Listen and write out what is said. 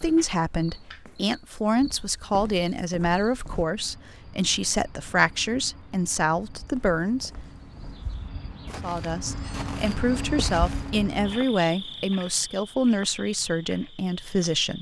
Things happened. Aunt Florence was called in as a matter of course, and she set the fractures and salved the burns, sawdust, and proved herself in every way a most skillful nursery surgeon and physician.